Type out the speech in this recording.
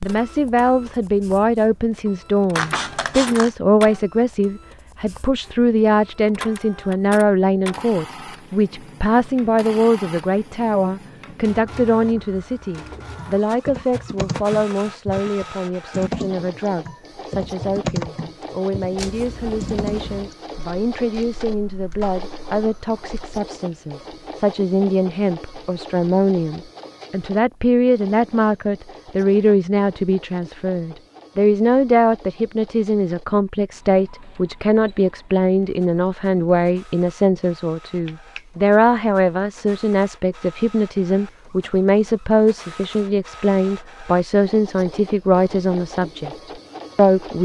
The massive valves had been wide open since dawn. Business, always aggressive, had pushed through the arched entrance into a narrow lane and court, which, passing by the walls of the great tower, conducted on into the city. The like effects will follow more slowly upon the absorption of a drug, such as opium, or we may induce hallucination by introducing into the blood other toxic substances, such as Indian hemp or stramonium. And to that period and that market the reader is now to be transferred. There is no doubt that hypnotism is a complex state which cannot be explained in an offhand way in a sentence or two. There are, however, certain aspects of hypnotism which we may suppose sufficiently explained by certain scientific writers on the subject.